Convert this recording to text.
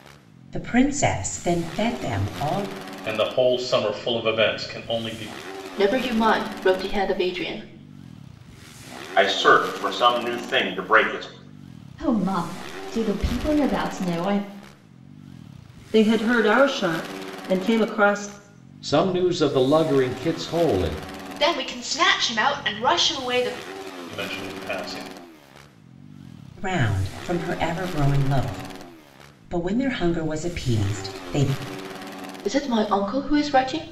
The princess then fed them all. And the whole summer full of events can only be... Never you mind, wrote the hand of Adrian. I search for some new thing to break it. Oh, Mom, do the people hereabouts know They had heard our shot and came across some news of the lugger in Kit's hole. Then we can snatch him out and rush him away eventually passing round from her ever-growing loaf. But when their hunger was appeased, they... Is it my uncle who is writing?